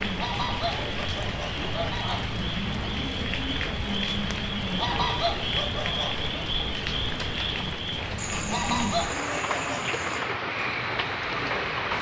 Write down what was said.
(no speech)